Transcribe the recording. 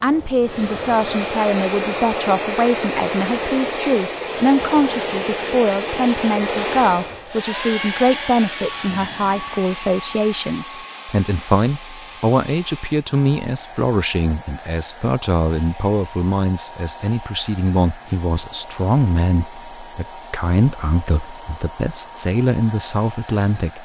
Anne Pearson's assertion that Eleanor would be better off away from Edna had proved true, and unconsciously the spoiled, temperamental girl was receiving great benefit from her high school associations. And in fine, our age appeared to me as flourishing and as fertile in powerful minds as any preceding one. He was a strong man, a kind uncle, and the best sailor in the South Atlantic.